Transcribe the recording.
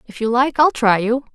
If you like, I'll try you.